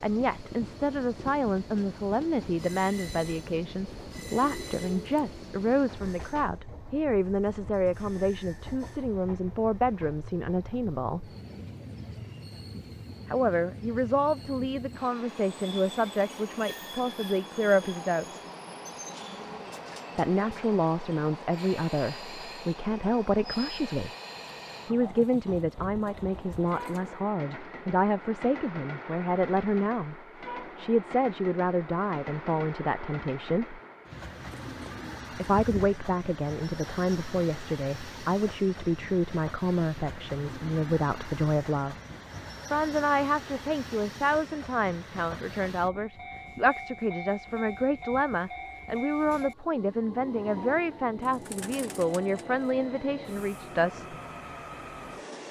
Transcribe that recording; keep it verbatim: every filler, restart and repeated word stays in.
And yet, instead of the silence and the solemnity demanded by the occasion, laughter and jest arose from the crowd. Here even the necessary accommodation of two sitting rooms and four bedrooms seemed unattainable. However, he resolved to lead the conversation to a subject which might possibly clear up his doubts. That natural law surmounts every other. We can't help what it clashes with. He was given to me that I might make his lot less hard, and I have forsaken him. Where had it led her now? She had said she would rather die than fall into that temptation. If I could wake back again into the time before yesterday, I would choose to be true to my calmer affections and live without the joy of love. Franz and I have to thank you a thousand times, Count, returned Albert. You extricated us from a great dilemma, and we were on the point of inventing a very fantastic vehicle when your friendly invitation reached us.